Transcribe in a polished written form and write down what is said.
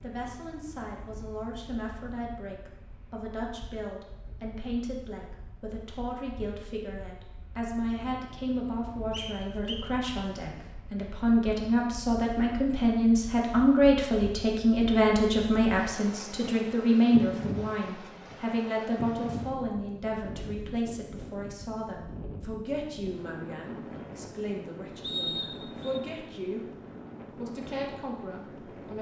The vessel inside was a large hermaphrodite brig, of a Dutch build, and painted black, with a tawdry gilt figurehead. As my head came above water I heard a crash on deck, and upon getting up saw that my companions had ungratefully taken advantage of my absence to drink the remainder of the wine, having let the bottle fall in the endeavour to replace it before I saw them. "Forget you, Marianne!" exclaimed the wretched young man. "Forget you!" was declared conqueror, and